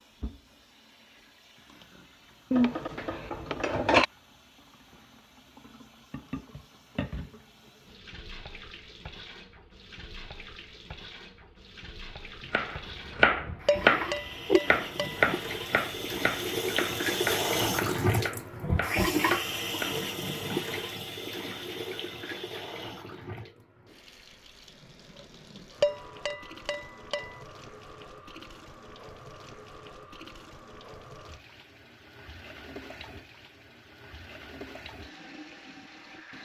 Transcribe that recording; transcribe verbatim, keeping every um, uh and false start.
(no speech)